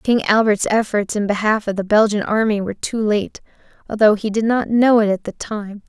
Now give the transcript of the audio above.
King Albert's efforts in behalf of the Belgian army were too late, although he did not know it at the time.